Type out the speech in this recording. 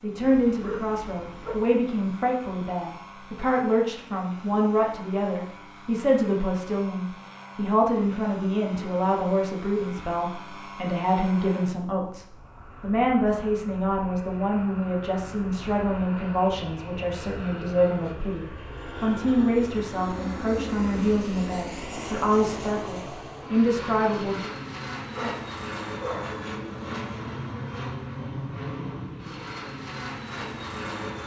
As he turned into the crossroad the way became frightfully bad. The cart lurched from one rut to the other. He said to the postilion—he halted in front of the inn to allow the horse a breathing spell, and to have him given some oats. The man thus hastening on was the one whom we have just seen struggling in convulsions which are certainly deserving of pity. Fantine raised herself and crouched on her heels in the bed. Her eyes sparkled. Indescribable